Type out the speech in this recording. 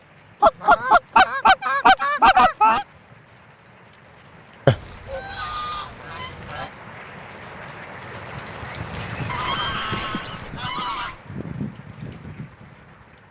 (no speech)